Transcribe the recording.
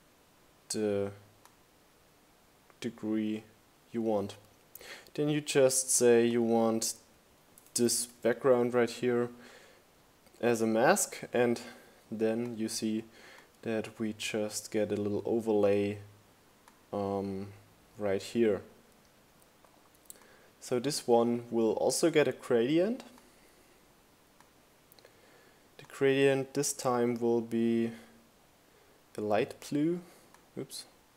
the degree you want. Then you just say you want this background right here as a mask, and then you see that we just get a little overlay right here. So this one will also get a gradient. The gradient this time will be a light blue. Oops,